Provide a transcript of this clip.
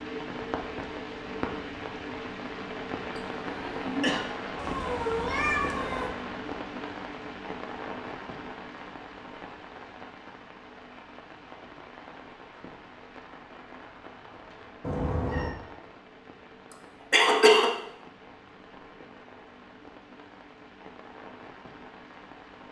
(no speech)